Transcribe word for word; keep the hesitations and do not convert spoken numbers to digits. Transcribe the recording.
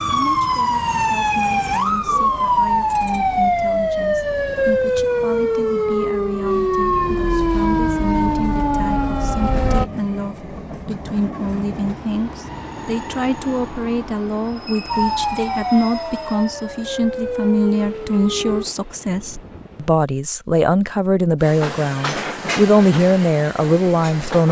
So much better to help my friends seek a higher form of intelligence in which equality would be a reality, thus firmly cementing the tie of sympathy and love between all living things. They tried to operate a law with which they had not become sufficiently familiar to ensure success. Bodies lay uncovered in the burial ground, with only here and there a little lime thrown